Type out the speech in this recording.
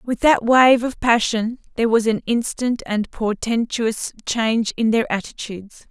With that wave of passion, there was an instant and portentous change in their attitudes.